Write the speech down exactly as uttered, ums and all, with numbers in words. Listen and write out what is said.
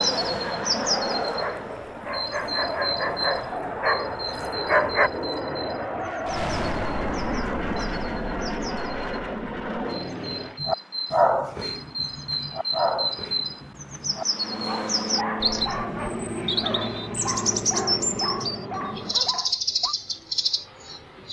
(no speech)